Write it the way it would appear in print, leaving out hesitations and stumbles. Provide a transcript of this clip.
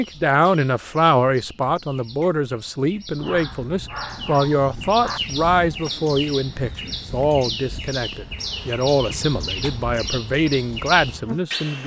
down in a flowery spot on the borders of sleep and wakefulness, while your thoughts rise before you in pictures, all disconnected, yet all assimilated by a pervading gladsomeness and